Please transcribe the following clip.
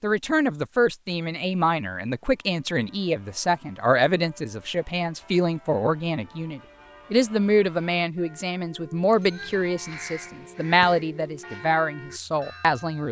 The return of the first theme in A minor and the quick answer in E of the second are evidences of Chopin's feeling for organic unity. It is the mood of a man who examines with morbid, curious insistence the malady that is devouring his soul. Dazzling